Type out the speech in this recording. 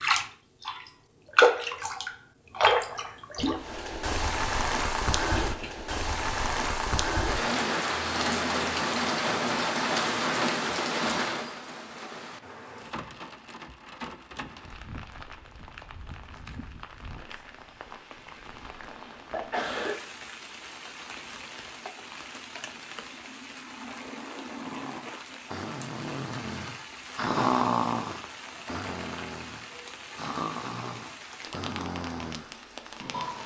(no speech)